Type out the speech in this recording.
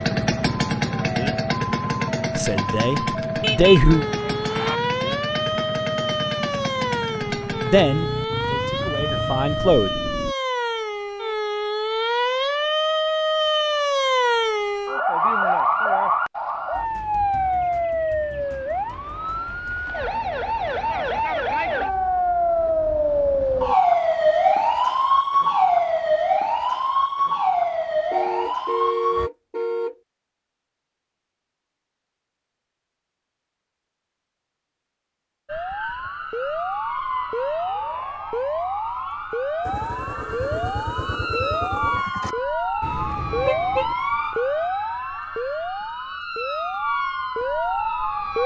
said they who. Then they took away her fine clothes.